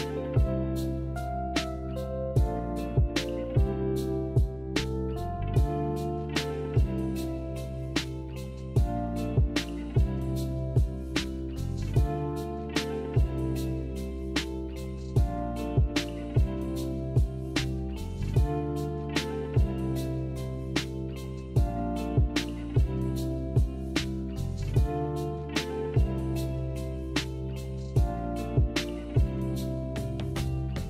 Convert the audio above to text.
(no speech)